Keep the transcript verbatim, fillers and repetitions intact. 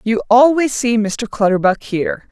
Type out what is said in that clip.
You always see Mister Clutterbuck here.